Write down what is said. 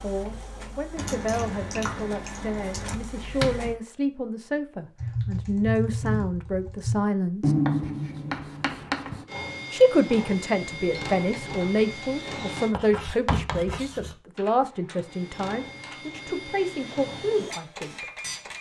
When Mr. Bell had first gone upstairs, Mrs. Shaw lay asleep on the sofa, and no sound broke the silence. She could be content to be at Venice or Naples or some of those Popish places at the last interesting time, which took place in Corfu, I think.